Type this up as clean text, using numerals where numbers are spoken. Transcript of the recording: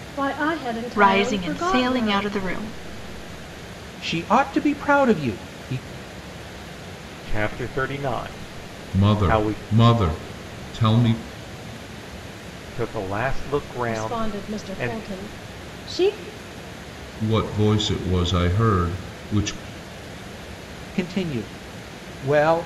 Why, I had entirely rising and sailing her out of the room. She ought to be proud of you. Chapter 39. Mother, Mother, tell me. Took a last look round. Responded Mr. Fulton. She... What voice it was I heard, which... Continued. Well,